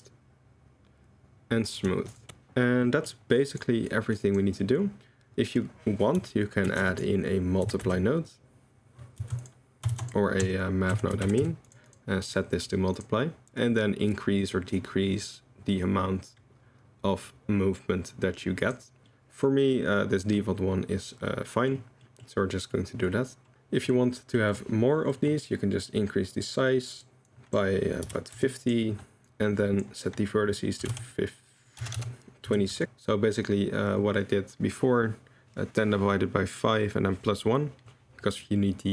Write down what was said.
and smooth. And that's basically everything we need to do. If you want, you can add in a multiply node, or a math node, I mean, and set this to multiply, and then increase or decrease the amount of movement that you get. For me, this default one is fine, so we're just going to do that. If you want to have more of these, you can just increase the size by about 50, and then set the vertices to 26. So basically what I did before, 10 divided by 5 and then plus 1, because you need the